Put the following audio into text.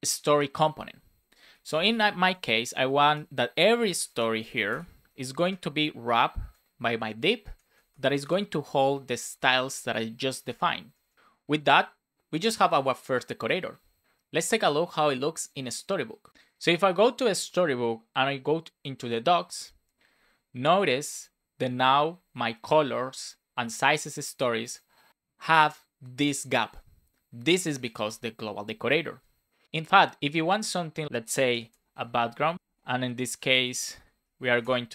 story component. So in my case, I want that every story here is going to be wrapped by my div that is going to hold the styles that I just defined. With that, we just have our first decorator. Let's take a look how it looks in a storybook. So if I go to a storybook and I go into the docs, notice that now my colors and sizes stories have this gap. This is because the global decorator. In fact, if you want something, let's say a background, and in this case, we are going